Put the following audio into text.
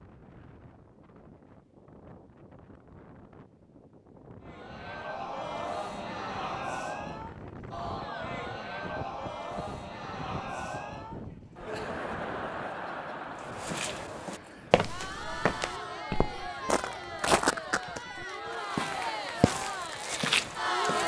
(no speech)